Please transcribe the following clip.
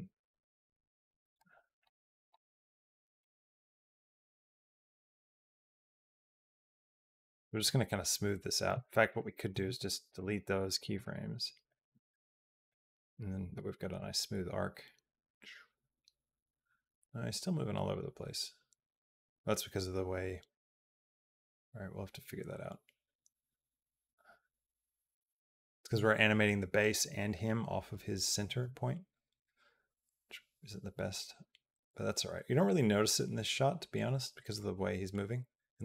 We're just going to kind of smooth this out. In fact, what we could do is just delete those keyframes. And then we've got a nice smooth arc. He's still moving all over the place. That's because of the way. All right, we'll have to figure that out. It's because we're animating the base and him off of his center point, which isn't the best, but that's all right. You don't really notice it in this shot, to be honest, because of the way he's moving.